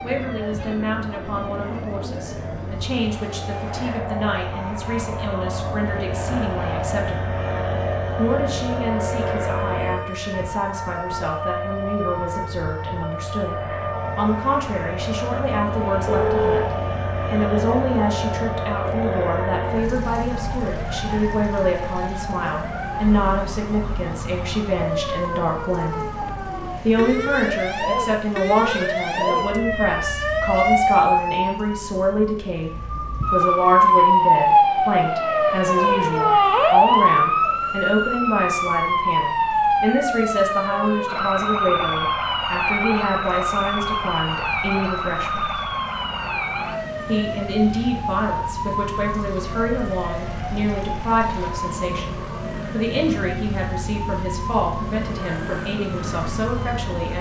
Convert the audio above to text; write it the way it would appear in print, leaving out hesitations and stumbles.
Waverley was then mounted upon one of the horses, a change which the fatigue of the night and his recent illness rendered exceedingly acceptable. Nor did she again seek his eye after she had satisfied herself that her manoeuvre was observed and understood. On the contrary, she shortly afterwards left a hint, and it was only as she tripped out from the door that, favoured by the obscurity, she gave Waverley a parting smile and nod of significance ere she vanished in the dark glen. The only furniture, excepting a washing tub and a wooden press, called in Scotland an ambry sorely decayed, was a large wooden bed, planked, as is usual, all around, and opening by a sliding panel. In this recess the Highlanders deposited Waverley, after he had by signs declined any refreshment. And indeed violence, with which Waverley was hurried along, nearly deprived him of sensation, for the injury he had received from his fall prevented him from aiding himself so effectually